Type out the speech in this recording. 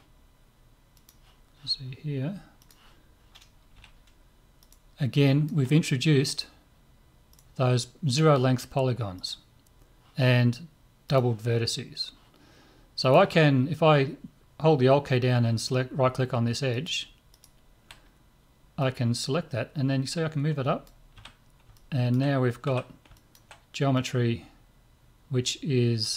See here, again we've introduced those zero length polygons and doubled vertices. So I can, if I hold the Alt key down and select right click on this edge, I can select that, and then you see I can move it up, and now we've got geometry which is